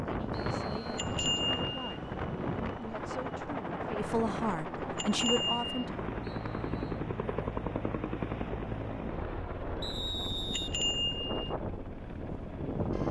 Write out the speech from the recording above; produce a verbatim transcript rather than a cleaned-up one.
to say that particular one who had so true and faithful a heart, and she would often talk.